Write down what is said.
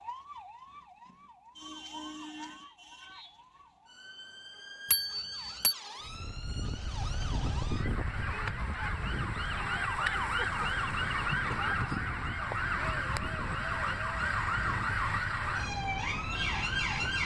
(no speech)